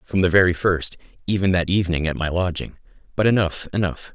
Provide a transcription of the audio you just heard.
From the very first, even that evening at my lodging. But enough.